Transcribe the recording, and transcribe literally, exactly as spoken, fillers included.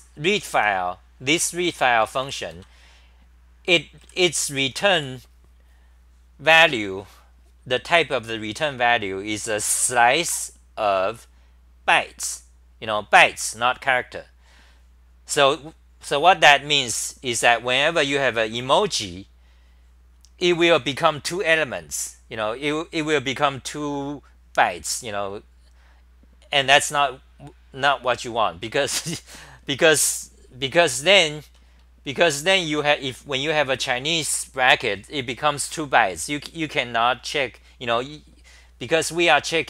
read file, this read file function, it its return value, the type of the return value is a slice of bytes, you know, bytes, not character. So so what that means is that whenever you have an emoji, it will become two elements, you know, it, it will become two bytes, you know, and that's not not what you want, because because because then because then you have, if when you have a Chinese bracket, it becomes two bytes. You you cannot check, you know, because we are checking